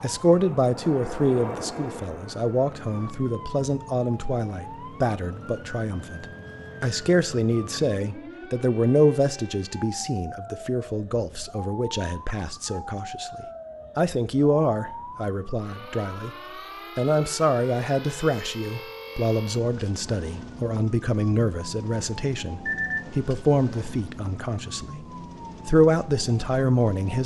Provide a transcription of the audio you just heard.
Escorted by 2 or 3 of the schoolfellows, I walked home through the pleasant autumn twilight, battered but triumphant. I scarcely need say that there were no vestiges to be seen of the fearful gulfs over which I had passed so cautiously. "I think you are," I replied dryly, "and I'm sorry I had to thrash you." While absorbed in study, or on becoming nervous at recitation, he performed the feat unconsciously. Throughout this entire morning his